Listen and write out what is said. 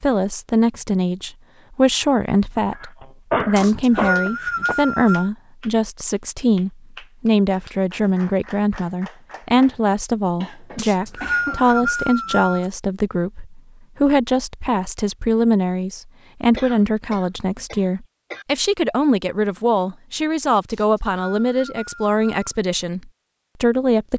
Phyllis, the next in age, was short and fat. Then came Harry, then Irma, just 16, named after a German great-grandmother, and last of all, Jack, tallest and jolliest of the group, who had just passed his preliminaries and would enter college next year. If she could only get rid of Wool, she resolved to go upon a limited exploring expedition. Sturdily up the